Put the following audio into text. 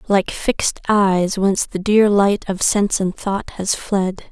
like fixed eyes whence the dear light of sense and thought has fled.